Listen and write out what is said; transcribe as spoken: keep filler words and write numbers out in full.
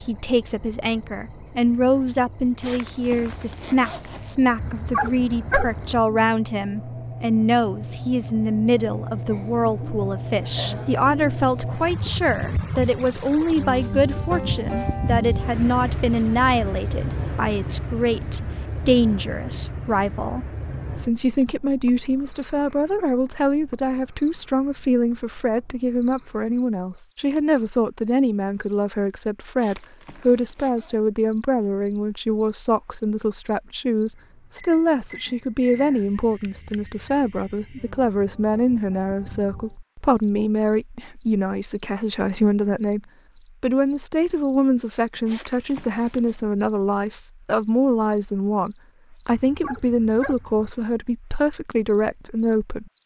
He takes up his anchor and rows up until he hears the smack, smack of the greedy perch all round him, and knows he is in the middle of the whirlpool of fish. The otter felt quite sure that it was only by good fortune that it had not been annihilated by its great, dangerous rival. Since you think it my duty, Mister Fairbrother, I will tell you that I have too strong a feeling for Fred to give him up for anyone else. She had never thought that any man could love her except Fred, who had espoused her with the umbrella ring when she wore socks and little strapped shoes, still less that she could be of any importance to Mister Fairbrother, the cleverest man in her narrow circle. Pardon me, Mary, you know I used to catechize you under that name, but when the state of a woman's affections touches the happiness of another life, of more lives than one, I think it would be the nobler course for her to be perfectly direct and open.